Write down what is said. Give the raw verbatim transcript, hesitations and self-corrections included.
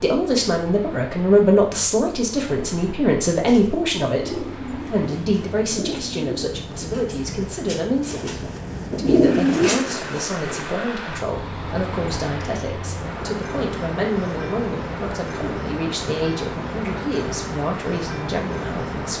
the oldest man in the borough can remember not the slightest difference in the appearance of any portion of it, and indeed the very suggestion of such a possibility is considered an insult. To me that they had passed from the science of ground control, and of course dietetics, to the point where men and women among them might have commonly reached the age of a hundred years, with arteries and general health and